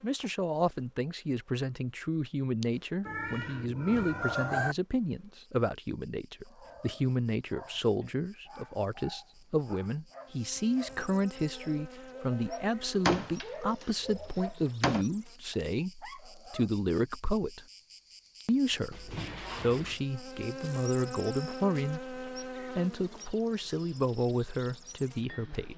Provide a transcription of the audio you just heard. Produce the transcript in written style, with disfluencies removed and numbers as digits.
Mr. Shaw often thinks he is presenting true human nature when he is merely presenting his opinions about human nature. The human nature of soldiers, of artists, of women. He sees current history from the absolutely opposite point of view, say, to the lyric poet. Use her, though she gave the mother a golden florin and took poor silly Bobo with her to be her page.